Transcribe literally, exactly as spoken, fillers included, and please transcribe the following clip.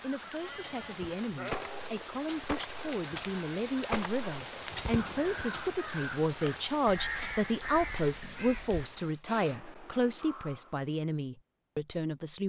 In the first attack of the enemy, a column pushed forward between the levee and river, and so precipitate was their charge that the outposts were forced to retire, closely pressed by the enemy. Return of the